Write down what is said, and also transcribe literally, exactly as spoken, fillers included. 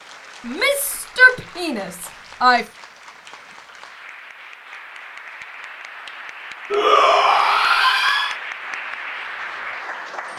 Mister Penis, I...